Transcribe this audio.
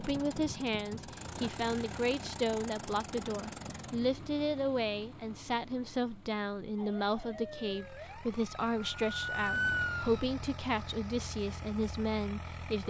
Groping with his hands, he found the great stone that blocked the door, lifted it away, and sat himself down in the mouth of the cave with his arms stretched out, hoping to catch Odysseus and his men if